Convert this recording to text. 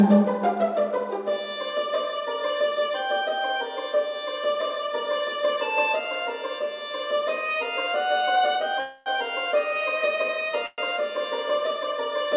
(no speech)